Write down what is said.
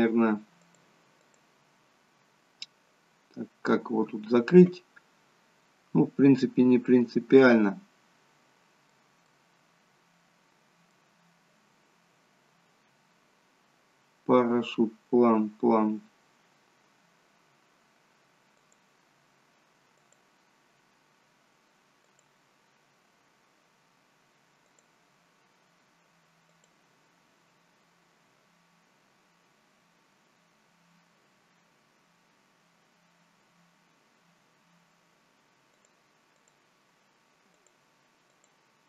Наверное, так, как его тут закрыть? Ну, в принципе, не принципиально. Парашют, план.